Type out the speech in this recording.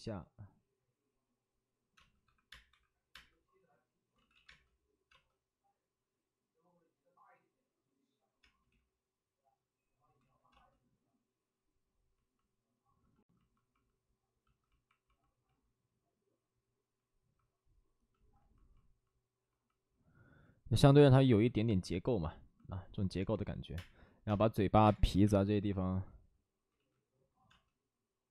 下。相对让它有一点点结构嘛，啊，这种结构的感觉，然后把嘴巴、皮子啊这些地方